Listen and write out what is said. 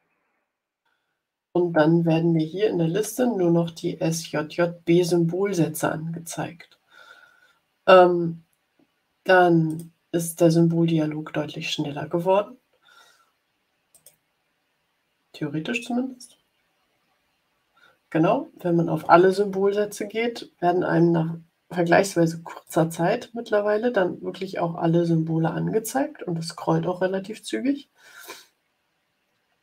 Und dann werden mir hier in der Liste nur noch die SJJB-Symbolsätze angezeigt. Dann ist der Symboldialog deutlich schneller geworden. Theoretisch zumindest. Genau, wenn man auf alle Symbolsätze geht, werden einem nach vergleichsweise kurzer Zeit mittlerweile dann wirklich auch alle Symbole angezeigt und es scrollt auch relativ zügig.